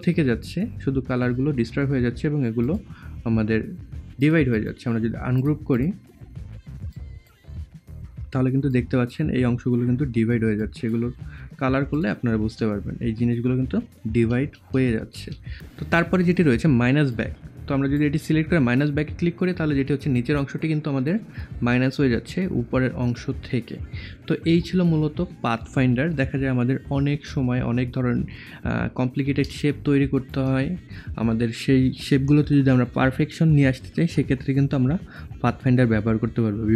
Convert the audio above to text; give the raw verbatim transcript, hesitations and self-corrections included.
থেকে যাচ্ছে, শুধু কালারগুলো ডিস্ট্রয় হয়ে যাচ্ছে এবং এগুলো আমাদের ডিভাইড হয়ে যাচ্ছে। আমরা যদি আনগ্রুপ করি তাহলে কিন্তু দেখতে পাচ্ছেন এই অংশগুলো কিন্তু ডিভাইড হয়ে যাচ্ছে। এগুলোর কালার করলে আপনারা বুঝতে পারবেন এই জিনিসগুলো কিন্তু ডিভাইড হয়ে যাচ্ছে। তো তারপরে যেটি রয়েছে মাইনাস ব্যাক, তো আমরা যদি এটি সিলেক্ট করে মাইনাস ব্যাকে ক্লিক করি তাহলে যেটি হচ্ছে নিচের অংশটি কিন্তু আমাদের মাইনাস হয়ে যাচ্ছে উপরের অংশ থেকে। তো এই ছিল মূলত পাথফাইন্ডার। দেখা যায় আমাদের অনেক সময় অনেক ধরনের কমপ্লিকেটেড শেপ তৈরি করতে হয়, আমাদের সেই শেপগুলোতে যদি আমরা পারফেকশন নিয়ে আসতে চাই সেক্ষেত্রে কিন্তু আমরা পাথফাইন্ডার ব্যবহার করতে পারবো।